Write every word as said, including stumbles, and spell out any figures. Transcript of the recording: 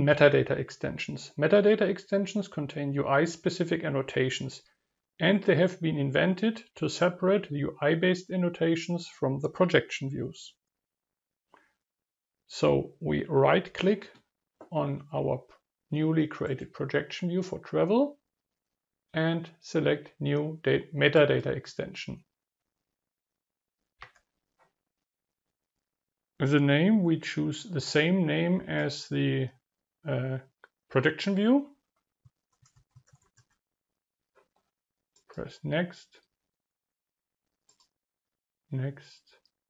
Metadata extensions. Metadata extensions contain U I-specific annotations, and they have been invented to separate the U I-based annotations from the projection views. So we right-click on our newly created projection view for travel and select New Metadata Extension. The name, we choose the same name as the uh, projection view. Press Next, Next,